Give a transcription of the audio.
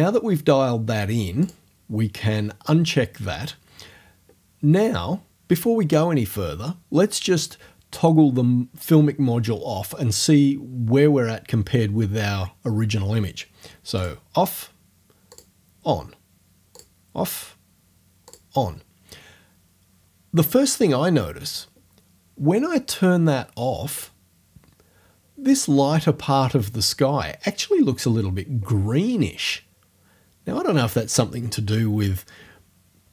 Now that we've dialed that in, we can uncheck that. Now, before we go any further, let's just toggle the Filmic module off and see where we're at compared with our original image. So off, on, off, on. The first thing I notice, when I turn that off, this lighter part of the sky actually looks a little bit greenish. Now, I don't know if that's something to do with